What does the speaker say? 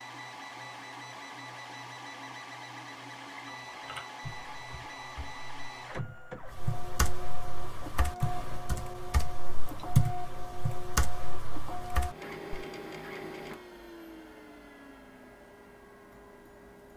(no speech)